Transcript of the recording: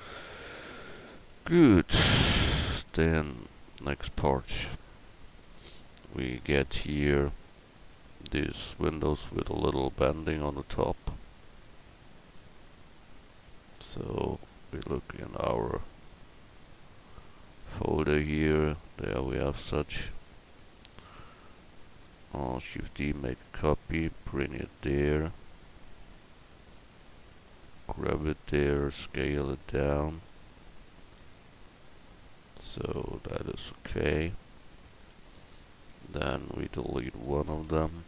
Good. Then next part, we get here these windows with a little bending on the top. So we look in our folder here. There we have such. Shift D, make a copy, bring it there, grab it there, scale it down. So that is okay. Then we delete one of them.